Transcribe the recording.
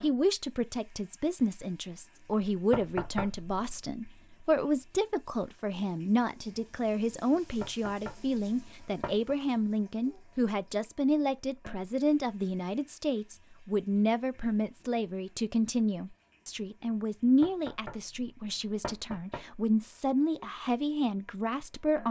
He wished to protect his business interests, or he would have returned to Boston, for it was difficult for him not to declare his own patriotic feeling that Abraham Lincoln, who had just been elected President of the United States, would never permit slavery to continue. And was nearly at the street where she was to turn, when suddenly a heavy hand grasped her